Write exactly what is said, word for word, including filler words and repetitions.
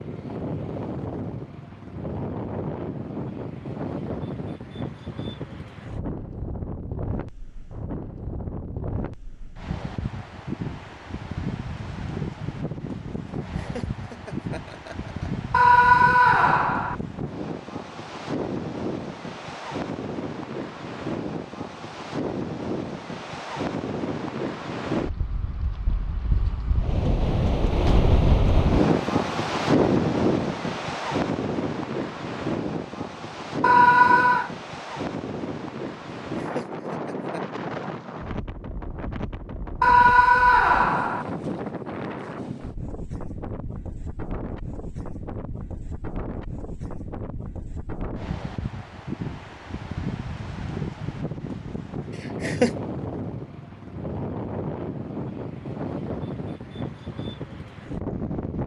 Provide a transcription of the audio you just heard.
(no speech)